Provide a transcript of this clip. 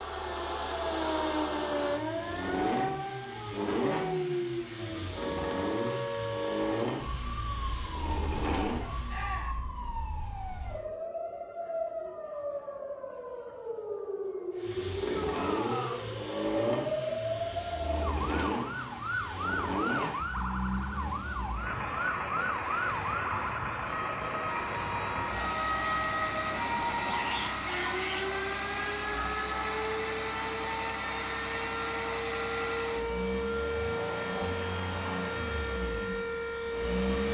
(no speech)